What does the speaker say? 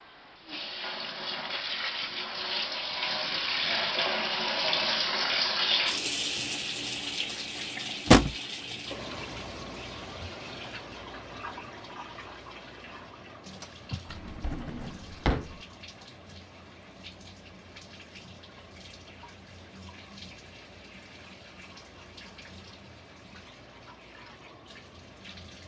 (no speech)